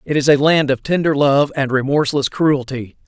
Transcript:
It is a land of tender love and remorseless cruelty.